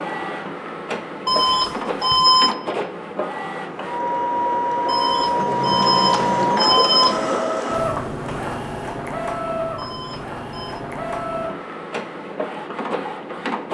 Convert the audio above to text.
(no speech)